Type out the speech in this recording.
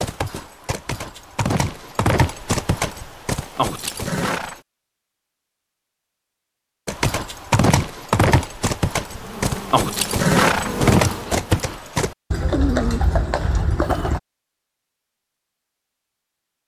Oh. Oh.